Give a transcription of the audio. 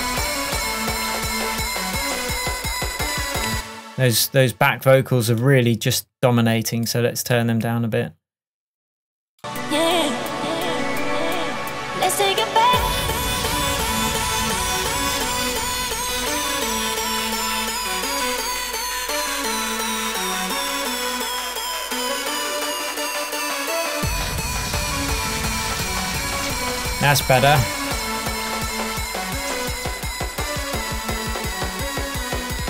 Those back vocals are really just dominating, so let's turn them down a bit. Let's take it back. That's better.